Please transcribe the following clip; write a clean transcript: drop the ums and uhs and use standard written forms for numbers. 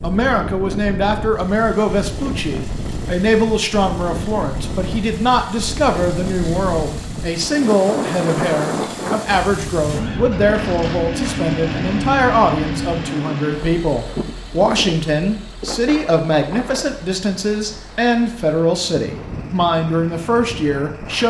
America was named after Amerigo Vespucci, a naval astronomer of Florence, but he did not discover the New World. A single head of hair of average growth would therefore hold suspended an entire audience of 200 people. Washington, city of magnificent distances and federal city. Mine during the first year showed